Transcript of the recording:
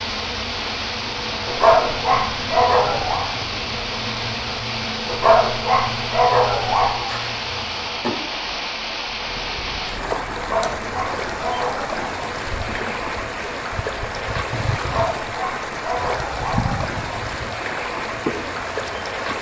(no speech)